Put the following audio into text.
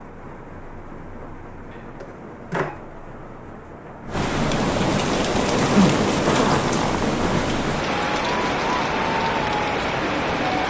(no speech)